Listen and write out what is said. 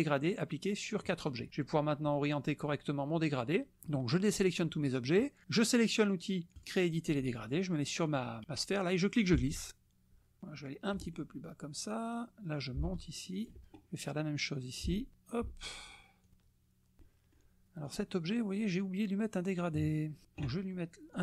dégradé appliqué sur 4 objets. Je vais pouvoir maintenant orienter correctement mon dégradé, donc je désélectionne tous mes objets, je sélectionne l'outil créer, éditer les dégradés, je me mets sur ma sphère là et je clique, je glisse. Voilà, je vais aller un petit peu plus bas comme ça, là je monte ici, je vais faire la même chose ici, hop. Alors cet objet, vous voyez, j'ai oublié de lui mettre un dégradé, donc je vais lui mettre un